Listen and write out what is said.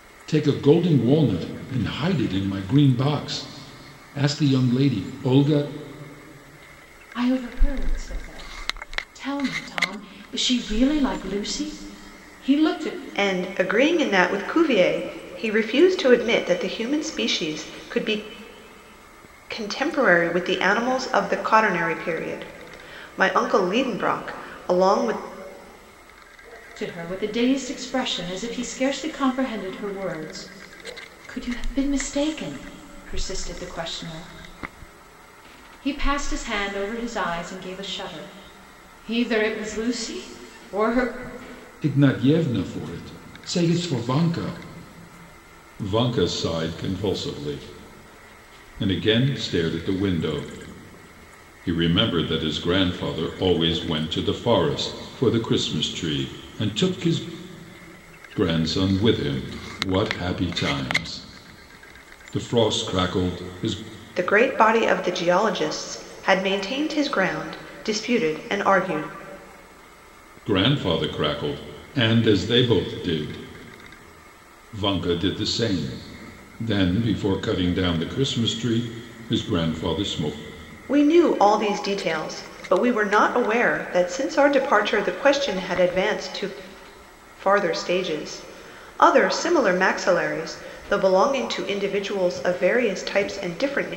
Take a golden walnut and hide it in my green box. Ask the young lady, Olga. I overheard, said that. Tell me, Tom, is she really like Lucy? He looked at... And agreeing in that with Cuvier, he refused to admit that the human species could be contemporary with the animals of the Quaternary period. My uncle Liedenbrock, along with... to her with a dazed expression as if he scarcely comprehended her words. Could you have been mistaken? Persisted the questioner. He passed his hand over his eyes and gave a shudder. Either it was Lucy, or her... Ignatievna for it. Say it's for Vanka. Vanka sighed convulsively, and again stared at the window. He remembered that his grandfather always went to the forest for the Christmas tree, and took his grandson with him. What happy times! The frost crackled. The great body of the geologists had maintained his ground, disputed, and argued. Grandfather crackled, and as they both did, Vanka did the same. Then, before cutting down the Christmas tree, his grandfather smoked. We knew all these details, but we were not aware that since our departure the question had advanced to farther stages. Other similar maxillaries, though belonging to individuals of various types and different